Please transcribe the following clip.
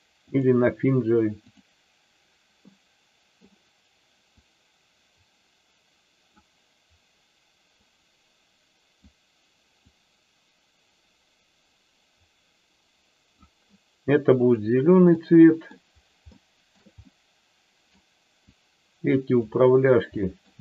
или на финджере. Это будет зеленый цвет. Эти управляшки